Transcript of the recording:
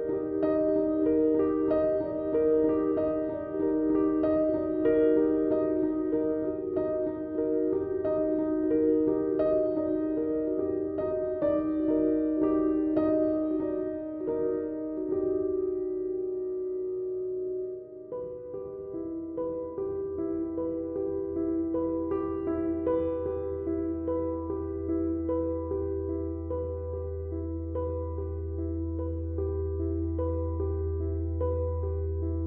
(no speech)